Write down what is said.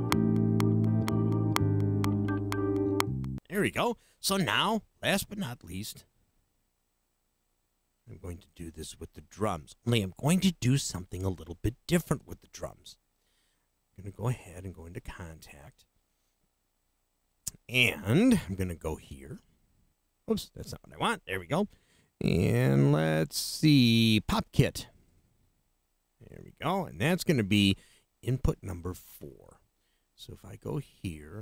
There we go. So now, last but not least, I'm going to do this with the drums. Only I'm going to do something a little bit different with the drums. I'm going to go ahead and go into Contact. And I'm going to go here. Oops, that's not what I want. There we go. And let's see, Pop Kit. There we go. And that's going to be input number 4. So if I go here,